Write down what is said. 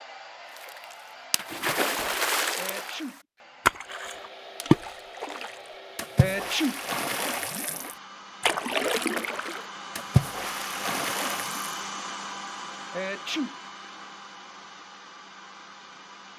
Achoo.